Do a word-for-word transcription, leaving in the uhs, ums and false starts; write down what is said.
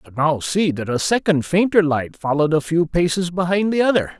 but now see that a second fainter light followed a few paces behind the other.